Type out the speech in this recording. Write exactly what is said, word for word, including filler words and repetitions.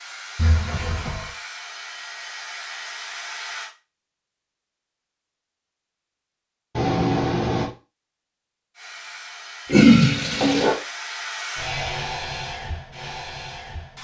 (no speech)